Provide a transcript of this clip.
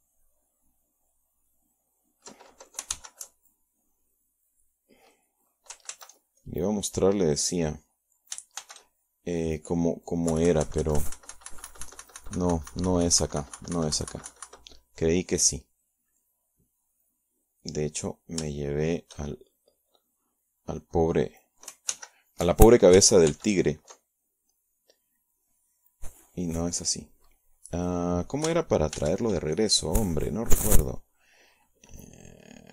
Le iba a mostrar, le decía cómo era, pero no es acá, no es acá. Creí que sí. De hecho, me llevé a la pobre cabeza del tigre. Y no es así. ¿Cómo era para traerlo de regreso? Hombre, no recuerdo.